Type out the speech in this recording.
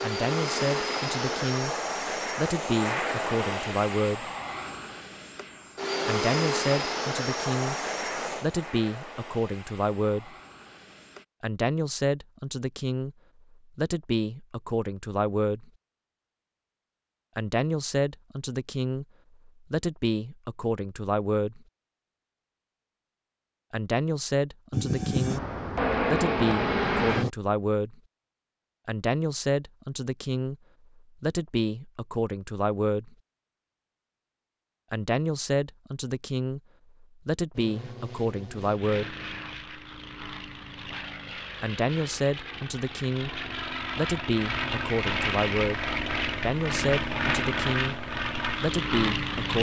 And Daniel said unto the king, Let it be according to thy word. And Daniel said unto the king, Let it be according to thy word. And Daniel said unto the king, Let it be according to thy word. And Daniel said unto the king, Let it be according to thy word. And Daniel said unto the king, Let it be according to thy word. And Daniel said unto the king, Let it be according to thy word. And Daniel said unto the king, Let it be according to thy word. And Daniel said unto the king, Let it be according to thy word. Daniel said unto the king, Let it be according